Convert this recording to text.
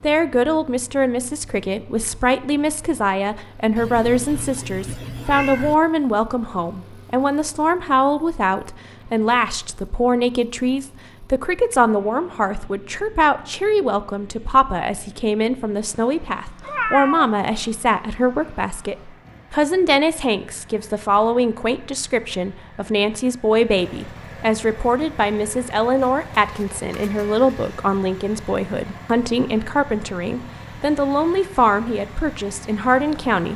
There, good old Mr. and Mrs. Cricket, with sprightly Miss Keziah and her brothers and sisters, found a warm and welcome home. And when the storm howled without and lashed the poor naked trees, the crickets on the warm hearth would chirp out cheery welcome to Papa as he came in from the snowy path, or Mama as she sat at her work-basket. Cousin Dennis Hanks gives the following quaint description of Nancy's boy baby, as reported by Mrs. Eleanor Atkinson in her little book on Lincoln's boyhood, hunting and carpentering, than the lonely farm he had purchased in Hardin County